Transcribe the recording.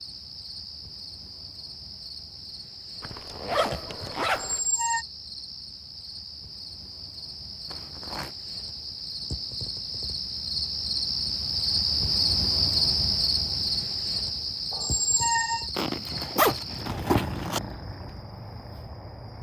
(no speech)